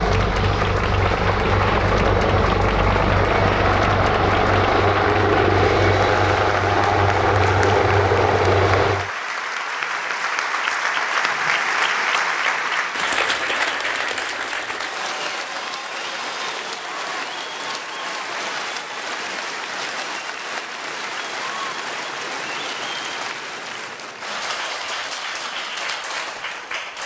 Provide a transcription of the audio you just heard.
(no speech)